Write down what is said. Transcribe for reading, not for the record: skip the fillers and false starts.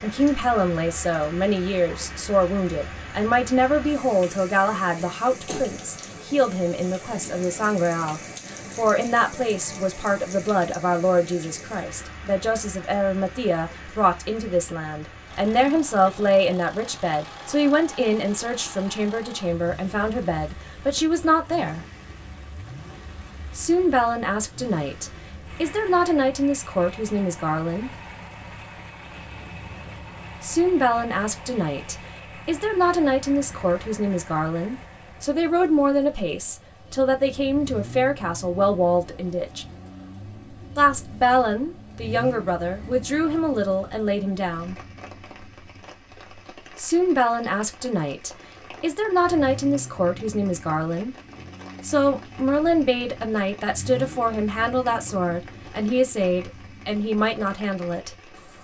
And King Pellam lay so many years, sore wounded, and might never be whole till Galahad the haut prince healed him in the quest of the Sangreal. For in that place was part of the blood of our Lord Jesus Christ, that Joseph of Arimathea brought into this land, and there himself lay in that rich bed. So he went in and searched from chamber to chamber, and found her bed, but she was not there. Soon Balin asked a knight, "Is there not a knight in this court whose name is Garlon?" So they rode more than a pace, till that they came to a fair castle well walled and ditched. Last Balin, the younger brother, withdrew him a little and laid him down. Soon Balin asked a knight, "Is there not a knight in this court whose name is Garlon?" So Merlin bade a knight that stood afore him handle that sword, and he assayed, and he might not handle it.